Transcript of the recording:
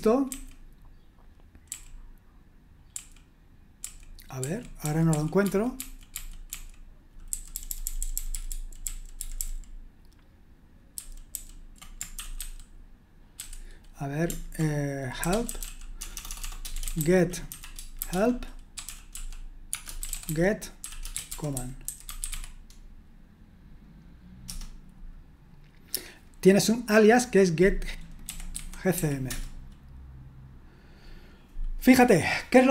A ver, ahora no lo encuentro. A ver, help, get help, get command. Tienes un alias que es get GCM. Fíjate, ¿qué es lo